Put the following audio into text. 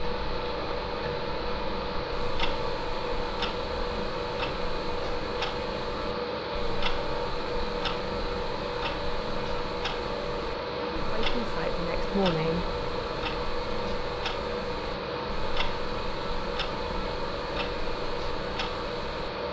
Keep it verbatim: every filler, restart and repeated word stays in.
Waiting site the next morning.